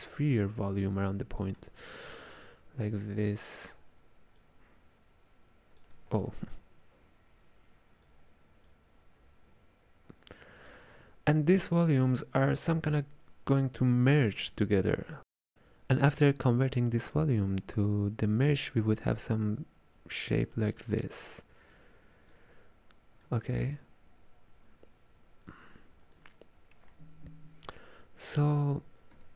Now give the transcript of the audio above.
sphere volume around the point, like this. Oh. And these volumes are some kind of going to merge together. And after converting this volume to the mesh, we would have some shape like this. Okay. So